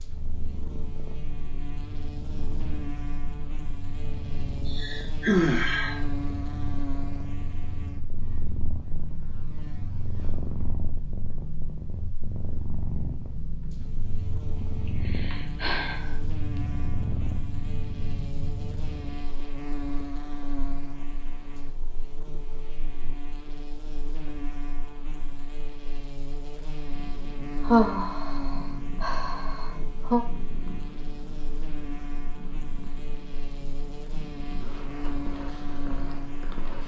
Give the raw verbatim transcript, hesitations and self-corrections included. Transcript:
(no speech)